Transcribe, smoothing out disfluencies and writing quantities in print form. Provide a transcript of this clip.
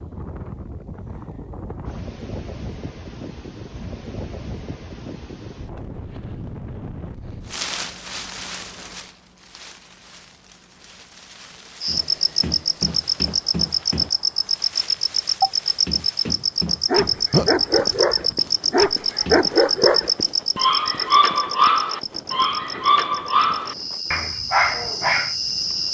(no speech)